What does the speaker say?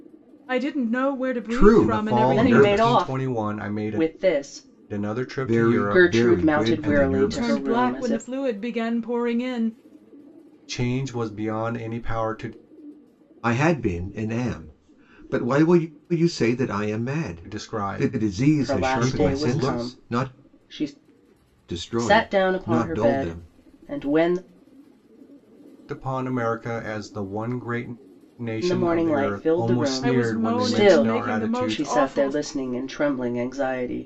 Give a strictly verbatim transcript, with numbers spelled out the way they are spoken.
I didn't know where to breathe True. from and everything. Then you made off twenty-one, I made a, with this. another trip very, to Europe. Gertrude mounted wearily to her room black as when if the fluid began pouring in. Change was beyond any power to... I had been and am. But why will you, will you say that I am mad? Describe. That the disease her has sharpened my senses, come. not she destroyed, sat down upon her bed, them. and when... upon America as the one great... nation the morning light filled the room. I was moaning, Still, she sat there listening in trembling anxiety.